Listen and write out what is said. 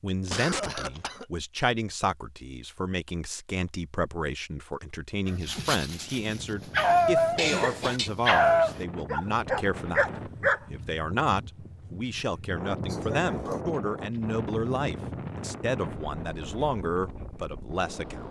when Xanthippe was chiding Socrates for making scanty preparation for entertaining his friends, he answered, "If they are friends of ours, they will not care for that. If they are not, we shall care nothing for them, shorter and nobler life, instead of one that is longer, but of less account."